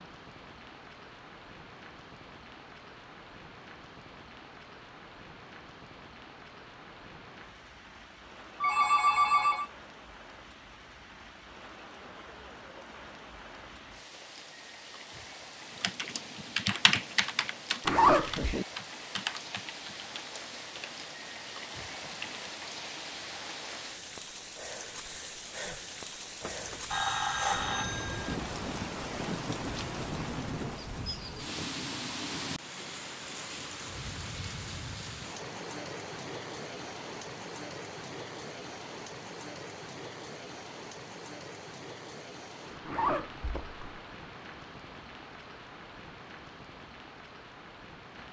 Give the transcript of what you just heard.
(no speech)